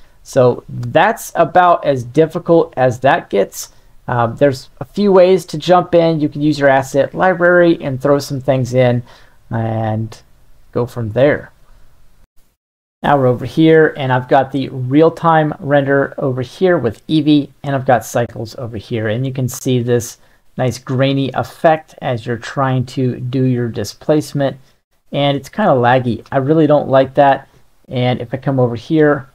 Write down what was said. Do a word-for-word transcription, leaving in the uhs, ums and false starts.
So that's about as difficult as that gets. Um, there's a few ways to jump in. You can use your asset library and throw some things in and go from there. Now we're over here, and I've got the real-time render over here with Eevee, and I've got cycles over here. And you can see this nice grainy effect as you're trying to do your displacement. And it's kind of laggy. I really don't like that. And if I come over here,